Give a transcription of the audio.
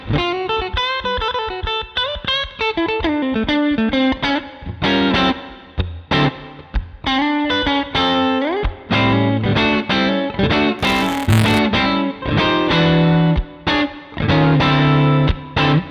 (no speech)